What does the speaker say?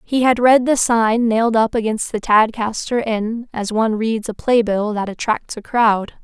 He had read the sign nailed up against the Tadcaster Inn, as one reads a playbill that attracts a crowd.